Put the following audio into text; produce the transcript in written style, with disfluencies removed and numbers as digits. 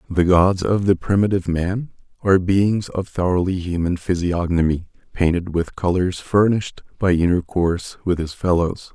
The gods of the primitive man are beings of thoroughly human physiognomy, painted with colors furnished by intercourse with his fellows.